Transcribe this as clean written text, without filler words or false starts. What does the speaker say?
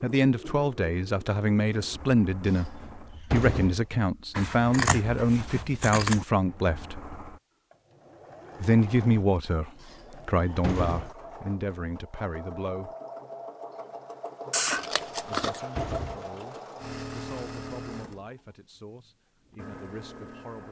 at the end of 12 days after having made a splendid dinner. He reckoned his accounts and found that he had only 50,000 francs left. "Then give me water," cried Danglars, endeavouring to parry the blow. The bottom, to solve the problem of life at its source, even at the risk of horrible